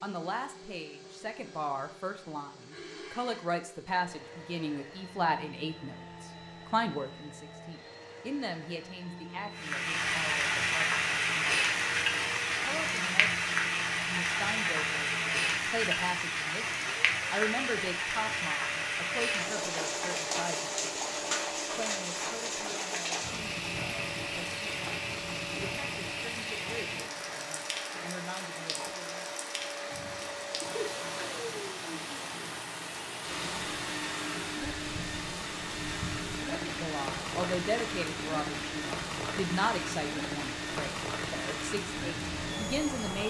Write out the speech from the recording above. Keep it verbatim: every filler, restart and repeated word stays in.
On the last page, second bar, first line, Kullak writes the passage beginning with E-flat in eighth notes, Klindworth in sixteenth. In them, he attains the action of his power of the Kullak and the Steinberger play the passage in this key. I remember Big Kosmos, a close interpreter of certain sizes, playing with total the text is strange and great, and reminded me of it. Although dedicated to Robert Schumann, did not excite the morning praise. Six eight begins in the major